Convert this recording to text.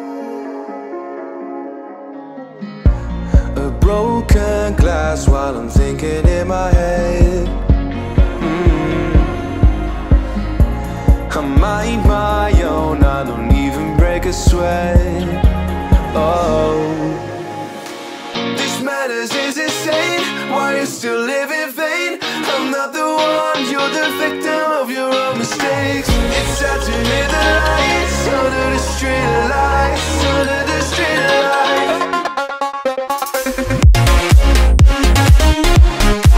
A broken glass while I'm thinking in my head. I mind my own, I don't even break a sweat. Oh, this madness is insane. Why you still live in vain? I'm not the one, you're the victim of your own mistakes. It's sad to hear the lights under the street lights, under the street lights.